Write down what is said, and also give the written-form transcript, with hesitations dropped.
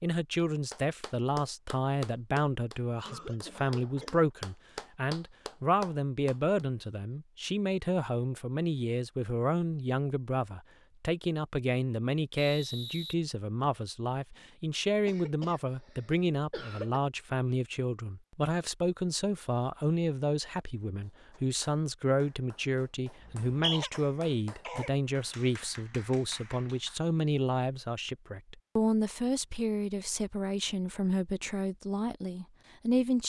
In her children's death, the last tie that bound her to her husband's family was broken, and, rather than be a burden to them, she made her home for many years with her own younger brother, taking up again the many cares and duties of a mother's life in sharing with the mother the bringing up of a large family of children. But I have spoken so far only of those happy women whose sons grow to maturity and who manage to evade the dangerous reefs of divorce upon which so many lives are shipwrecked. Borne the first period of separation from her betrothed lightly, and even